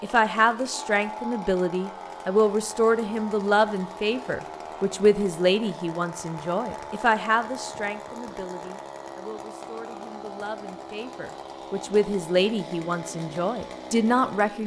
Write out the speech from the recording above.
If I have the strength and ability, I will restore to him the love and favor which with his lady he once enjoyed. If I have the strength and ability, I will restore to him the love and favor which with his lady he once enjoyed. Did not recognize